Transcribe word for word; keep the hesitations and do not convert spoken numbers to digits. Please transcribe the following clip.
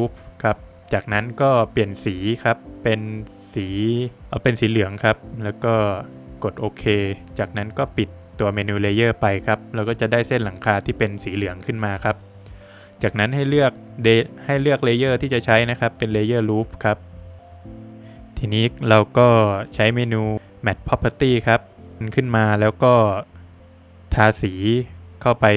ครับจากนั้นก็เปลี่ยนสีครับเป็นสีเอาเป็นสีเหลืองครับแล้วก็กดโอเคจากนั้นก็ปิดตัวเมนูเลเยอร์ไปครับเราก็จะได้เส้นหลังคาที่เป็นสีเหลืองขึ้นมาครับจากนั้นให้เลือกให้เลือกเลเยอร์ที่จะใช้นะครับเป็นเลเยอร์รูฟครับทีนี้เราก็ใช้เมนู Matte Property ครับขึ้นมาแล้วก็ทาสีเข้าไป